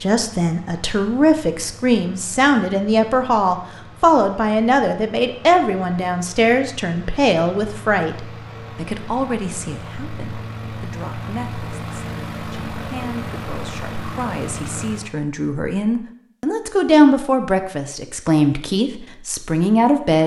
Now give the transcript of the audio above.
Just then a terrific scream sounded in the upper hall, followed by another that made everyone downstairs turn pale with fright. They could already see it happen. The dropped necklace, the sudden hand, the girl's sharp cry as he seized her and drew her in. "Let's go down before breakfast," exclaimed Keith, springing out of bed